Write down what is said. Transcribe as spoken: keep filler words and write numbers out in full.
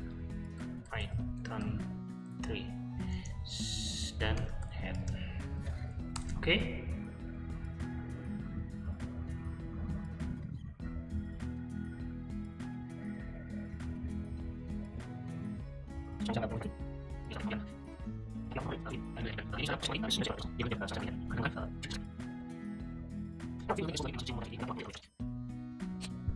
fine, turn three dan head. Oke, okay.